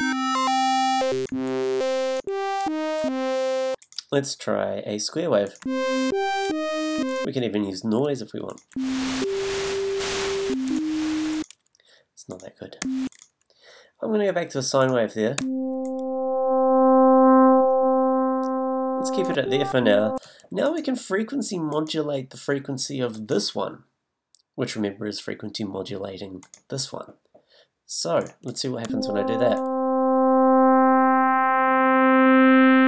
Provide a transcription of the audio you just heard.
Let's try a square wave. We can even use noise if we want. It's not that good. I'm going to go back to a sine wave there. Let's keep it at there for now. Now we can frequency modulate the frequency of this one, which remember is frequency modulating this one. So let's see what happens when I do that.